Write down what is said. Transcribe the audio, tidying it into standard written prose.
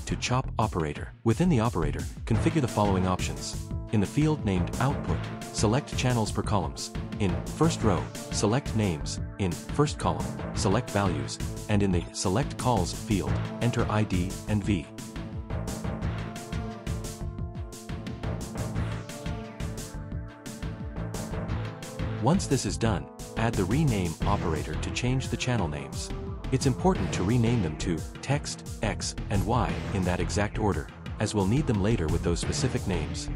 to chop operator. Within the operator, configure the following options. In the field named Output, select Channels per Columns. In First Row, select Names. In First Column, select Values. And in the Select Calls field, enter ID and V. Once this is done, add the Rename operator to change the channel names. It's important to rename them to Text, X, and Y in that exact order, as we'll need them later with those specific names.